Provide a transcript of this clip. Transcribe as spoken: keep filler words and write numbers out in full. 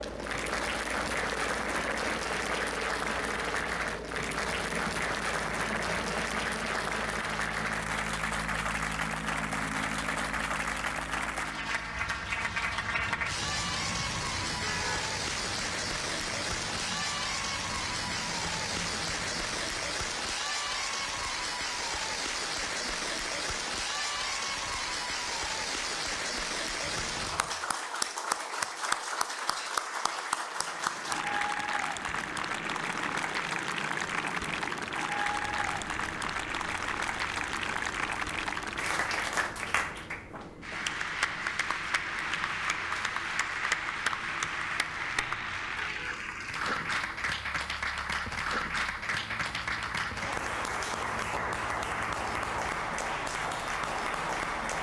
(no speech)